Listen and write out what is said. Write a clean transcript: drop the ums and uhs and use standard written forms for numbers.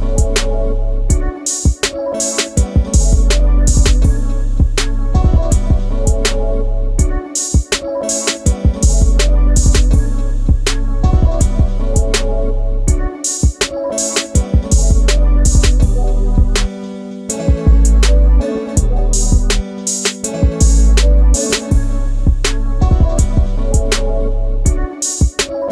(no speech)